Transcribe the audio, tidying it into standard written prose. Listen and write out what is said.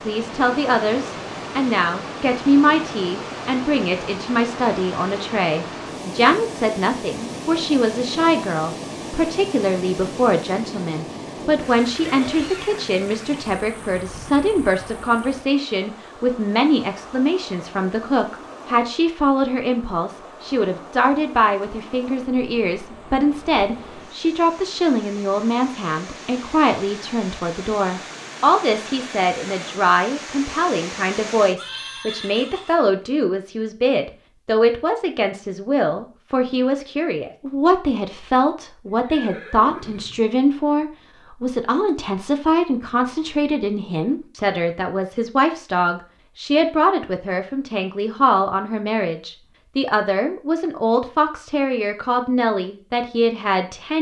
Please tell the others. And now, get me my tea and bring it into my study on a tray." Janet said nothing, for she was a shy girl, particularly before a gentleman. But when she entered the kitchen, Mr. Tebrick heard a sudden burst of conversation with many exclamations from the cook. Had she followed her impulse, she would have darted by with her fingers in her ears, but instead, she dropped the shilling in the old man's hand and quietly turned toward the door. All this he said in a dry, compelling kind of voice, which made the fellow do as he was bid, though it was against his will, for he was curious. What they had felt, what they had thought and striven for, was it all intensified and concentrated in him? Cheddar, that was his wife's dog. She had brought it with her from Tangley Hall on her marriage. The other was an old fox terrier called Nellie that he had had 10